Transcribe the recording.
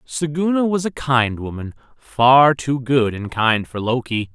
Siguna was a kind woman, far too good and kind for Loki.